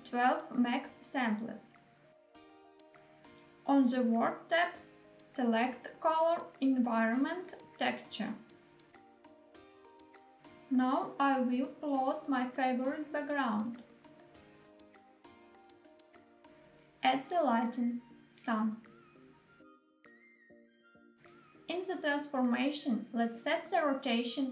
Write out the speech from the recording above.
12 max samples. On the Word tab, select Color Environment Texture. Now I will load my favorite background. Add the lighting, sun. In the transformation, let's set the rotation